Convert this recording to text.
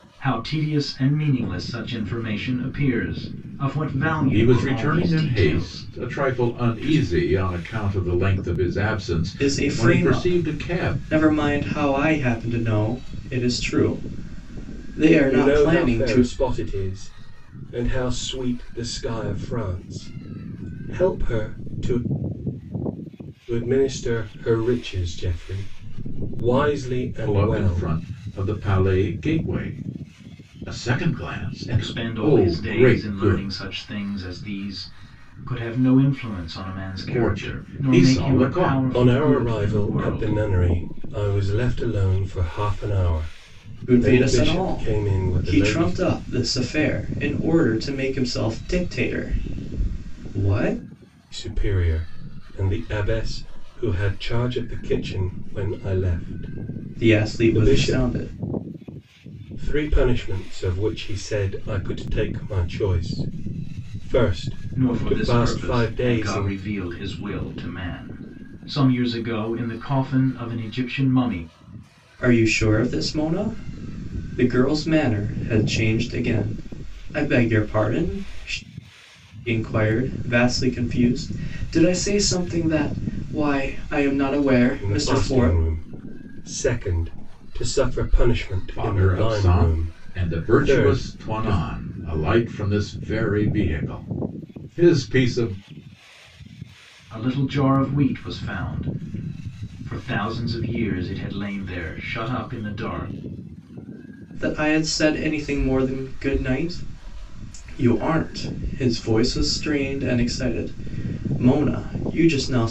How tedious and meaningless such information appears. Of what value he was returning in haste, a trifle uneasy on account of the length of his absence, when he perceived a cab. Never mind how I happen to know. It is true. They are not planning to... You know how fair a spot it is, and how sweet the sky of France. Help her to administer her riches, Geoffrey, wisely and well. In front of the Palais gateway. A second glance, and spend all his days in learning such things as these could have no influence on a man's character, nor make him a powerful. On our arrival at the nunnery, I was left alone for half an hour. Who'd feed us at all? He trumped up this affair in order to make himself dictator. What? Superior, and the abbess who had charge of the kitchen when I left. The athlete was astounded. 3 punishments of which he said I could take my choice. First, to fast 5 days. God revealed his will to man. Some years ago, in the coffin of an Egyptian mummy. Are you sure of this, Mona? The girl's manner had changed again. I beg your pardon? She inquired, vastly confused. Did I say something that... Why, I am not aware, Mr. Ford. Second, to suffer punishment in the dining room. And the virtuous Toinon, alight from this very vehicle. His piece of... A little jar of wheat was found. For thousands of years it had lain there, shut up in the dark. That I had said anything more than good night? You aren't. His voice was strained and excited. Mona, you just now